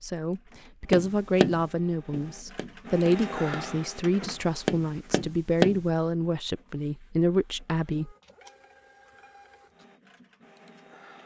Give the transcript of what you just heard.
So, because of her great love and nobleness, the lady caused these 3 distrustful knights to be buried well and worshipfully in a rich abbey.